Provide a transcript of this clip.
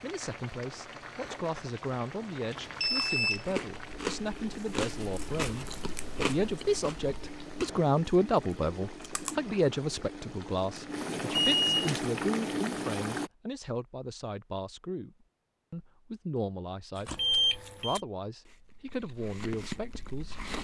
In the second place, hot cloth is ground on the edge to a single bevel to snap into the bezel or frame, but the edge of this object is ground to a double bevel, like the edge of a spectacle glass, which fits into a groove in the frame and is held by the sidebar screw, with normal eyesight, for otherwise he could have worn real spectacles